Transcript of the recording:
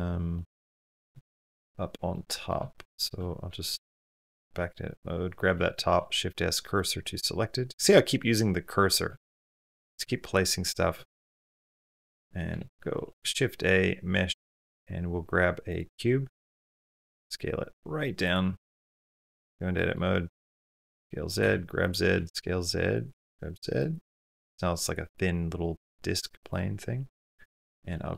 up on top. So I'll just back to mode, grab that top, Shift S, cursor to selected. See how I keep using the cursor. Just keep placing stuff. And go Shift A, mesh, and we'll grab a cube. Scale it right down. Go into edit mode. Scale Z, grab Z, scale Z, grab Z. Now it's like a thin little disk plane thing. And I'll